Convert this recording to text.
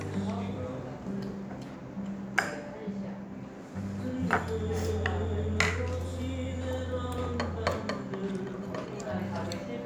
(no speech)